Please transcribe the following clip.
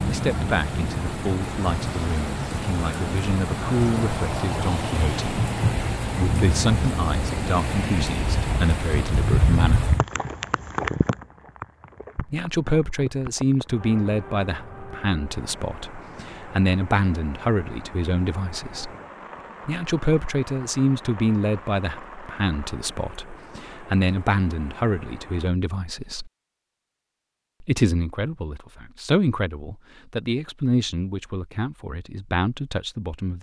They stepped back into the full light of the room, looking like the vision of a cool, reflective Don Quixote, with the sunken eyes of a dark enthusiast and a very deliberate manner. The actual perpetrator seems to have been led by the hand to the spot, and then abandoned hurriedly to his own devices. The actual perpetrator seems to have been led by the hand to the spot, and then abandoned hurriedly to his own devices. It is an incredible little fact, so incredible that the explanation which will account for it is bound to touch the bottom of